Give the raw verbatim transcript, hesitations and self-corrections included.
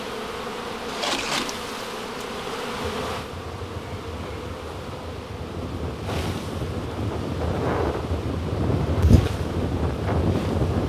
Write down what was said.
(no speech)